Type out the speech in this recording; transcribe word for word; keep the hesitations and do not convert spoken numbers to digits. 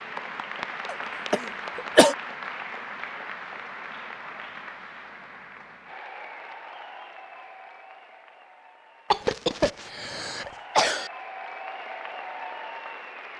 (no speech)